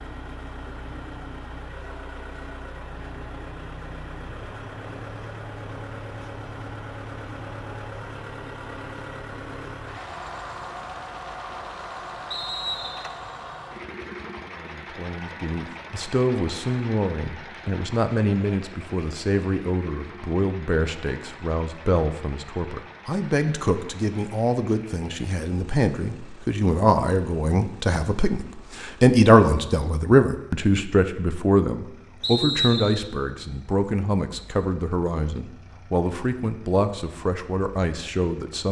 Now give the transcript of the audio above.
The stove was soon roaring, and it was not many minutes before the savory odor of broiled bear steaks roused Bell from his torpor. I begged Cook to give me all the good things she had in the pantry, because you and I are going to have a picnic and eat our lunch down by the river. The two stretched before them. Overturned icebergs and broken hummocks covered the horizon, while the frequent blocks of freshwater ice showed that some